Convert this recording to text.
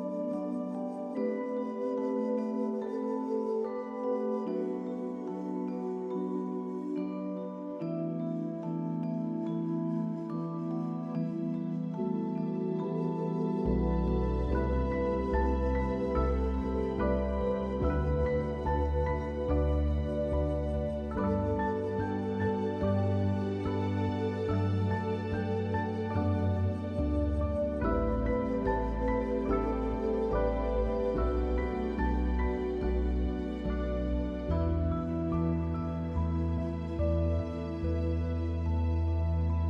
(no speech)